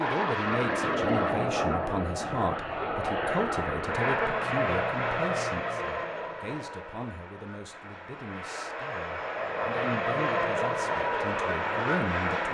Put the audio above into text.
He had already made such innovation upon his heart that he cultivated her with peculiar complacency, gazed upon her with a most libidinous stare, and unbended his aspect into a grin that